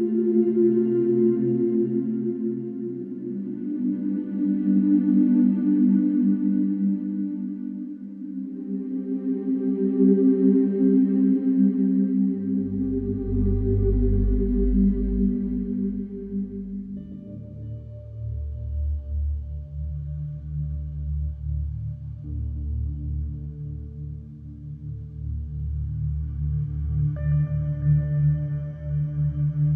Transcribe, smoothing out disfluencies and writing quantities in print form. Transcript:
(no speech)